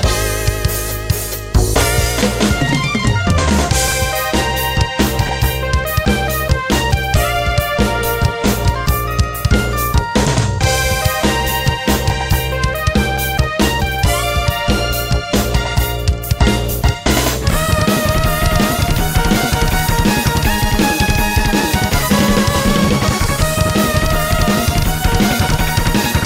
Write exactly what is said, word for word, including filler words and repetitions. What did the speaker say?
(no speech)